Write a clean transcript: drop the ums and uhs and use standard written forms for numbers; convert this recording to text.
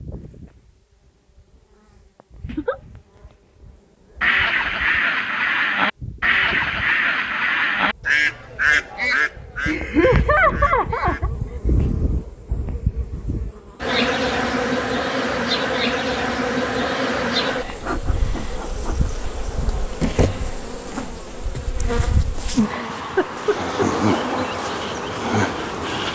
(no speech)